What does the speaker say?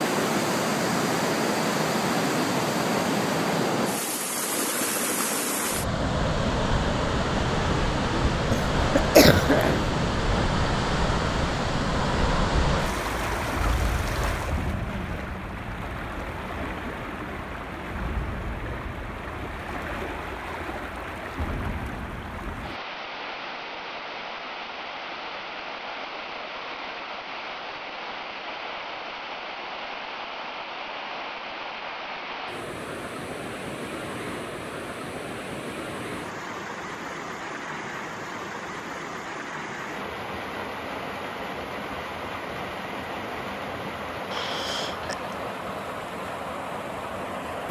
(no speech)